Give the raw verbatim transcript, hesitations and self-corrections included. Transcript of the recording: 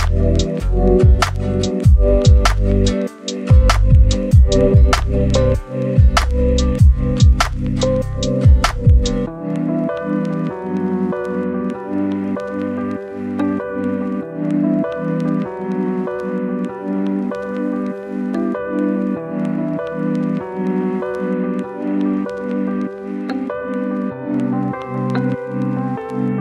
(no speech)